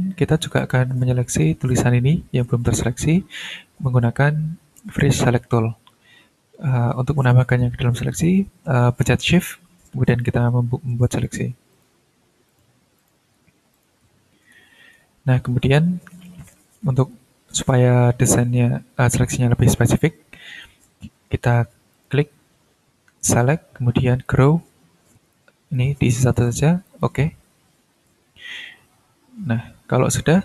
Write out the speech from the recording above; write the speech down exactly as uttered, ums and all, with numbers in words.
Kita juga akan menyeleksi tulisan ini yang belum terseleksi menggunakan Freeze Select Tool. Uh, untuk menambahkannya ke dalam seleksi, uh, pencet Shift, kemudian kita membuat seleksi. Nah, kemudian untuk supaya desainnya, uh, seleksinya lebih spesifik, kita klik Select, kemudian Grow. Ini diisi satu saja, oke. Okay. Nah, kalau sudah,